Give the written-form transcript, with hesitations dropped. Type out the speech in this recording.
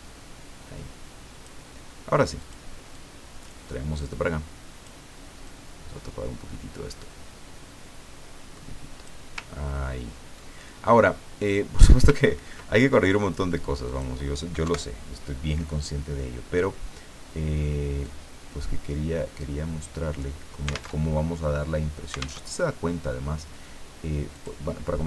Ahí. Ahora sí, traemos esto para acá. Vamos a tapar un poquitito esto. Ahí. Ahora, por supuesto que hay que corregir un montón de cosas, vamos, yo lo sé, estoy bien consciente de ello, pero pues que quería mostrarle cómo vamos a dar la impresión. Si usted se da cuenta, además, para